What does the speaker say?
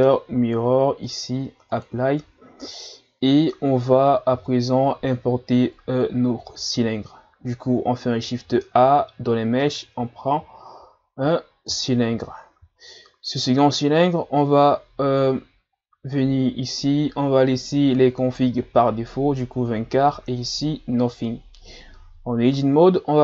mirror ici, apply, et on va à présent importer nos cylindres. Du coup, on fait un Shift A dans les mèches, on prend un cylindre. Ce second cylindre, on va venir ici, on va laisser les configs par défaut, du coup 20 quarts, et ici nothing. En edit mode, on va